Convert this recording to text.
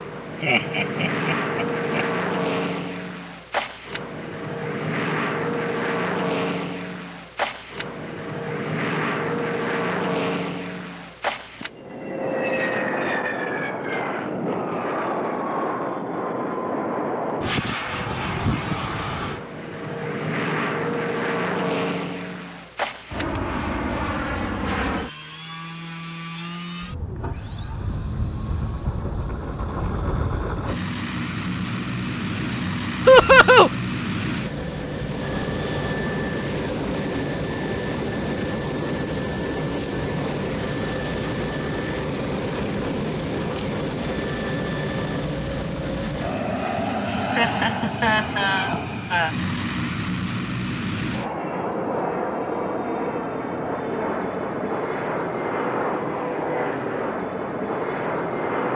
(no speech)